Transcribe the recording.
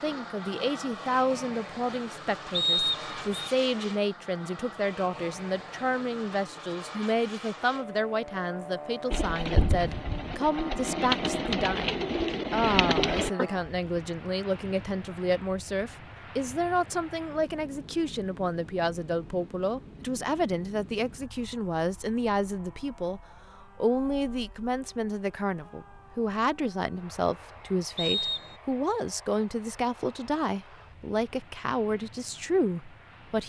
Think of the 80,000 applauding spectators, the sage matrons who took their daughters, and the charming vestals who made with the thumb of their white hands the fatal sign that said, "Come dispatch the dying." "Ah," said the Count negligently, looking attentively at Morcerf. "Is there not something like an execution upon the Piazza del Popolo?" It was evident that the execution was, in the eyes of the people, only the commencement of the carnival. Who had resigned himself to his fate? Who was going to the scaffold to die? Like a coward, it is true, but